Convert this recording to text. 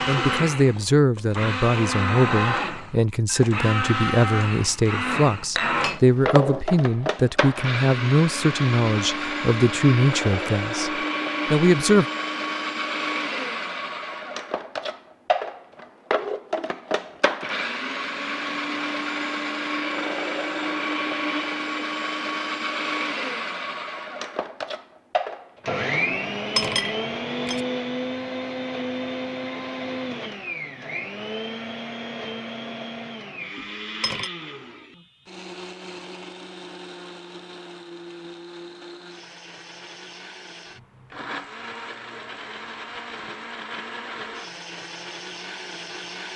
And because they observed that our bodies are mobile, and considered them to be ever in a state of flux, they were of opinion that we can have no certain knowledge of the true nature of things. Now we observe